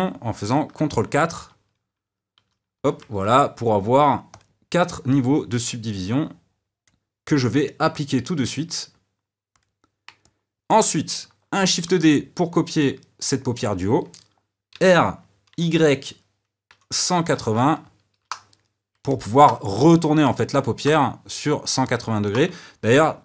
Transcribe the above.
en faisant CTRL 4. Hop, voilà, pour avoir 4 niveaux de subdivision que je vais appliquer tout de suite. Ensuite, un Shift D pour copier cette paupière du haut. R, Y, 180 pour pouvoir retourner en fait la paupière sur 180 degrés. D'ailleurs,